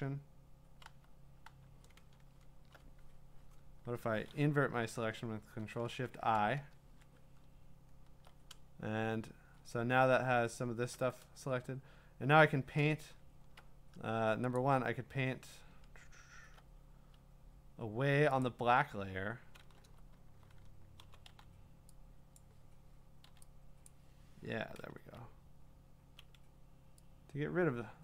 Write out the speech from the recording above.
What if I invert my selection with Control-Shift-I? And so now that has some of this stuff selected. And now I can paint, number one, I could paint away on the black layer. Yeah, there we go. To get rid of